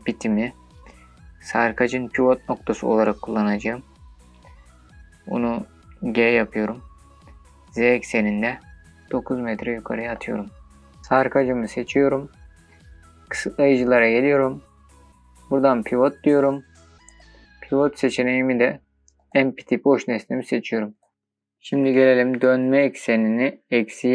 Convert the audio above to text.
bitimi sarkacın pivot noktası olarak kullanacağım. Bunu G yapıyorum. Z ekseninde 9 metre yukarıya atıyorum. Sarkacımı seçiyorum. Kısıtlayıcılara geliyorum. Buradan pivot diyorum. Pivot seçeneğimi de empty boş nesnemi seçiyorum. Şimdi gelelim dönme eksenini eksi